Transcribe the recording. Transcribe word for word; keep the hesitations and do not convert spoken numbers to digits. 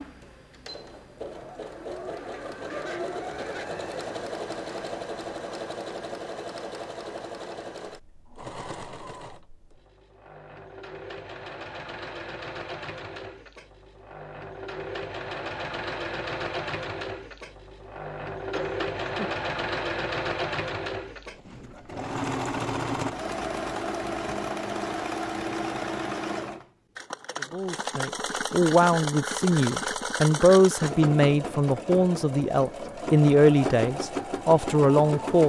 All wound with sinew, and bows had been made from the horns of the elk in the early days, after a long fall.